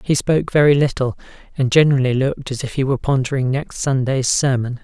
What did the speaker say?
He spoke very little, and generally looked as if he were pondering next Sunday's sermon.